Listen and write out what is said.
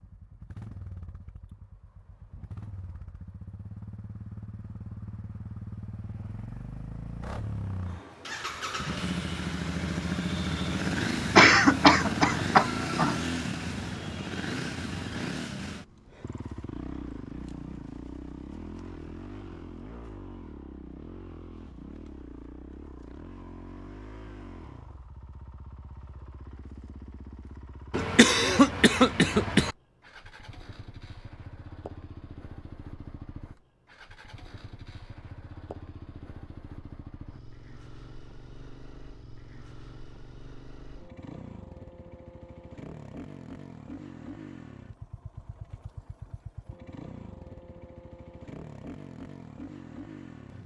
(no speech)